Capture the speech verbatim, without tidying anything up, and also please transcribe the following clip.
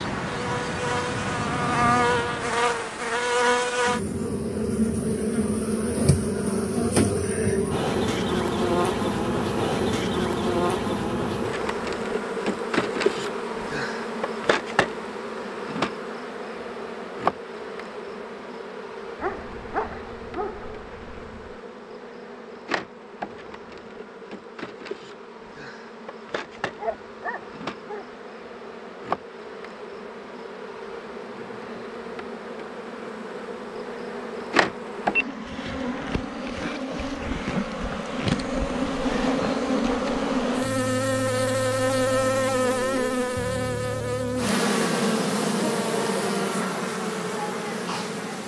(no speech)